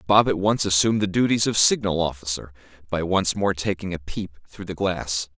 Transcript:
Bob at once assumed the duties of signal officer by once more taking a peep through the glass.